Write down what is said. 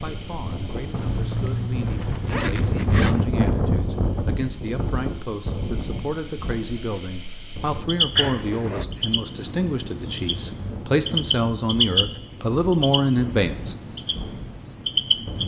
By far the greater number stood leaning in lazy, lounging attitudes against the upright posts that supported the crazy building, while 3 or 4 of the oldest and most distinguished of the chiefs placed themselves on the earth a little more in advance.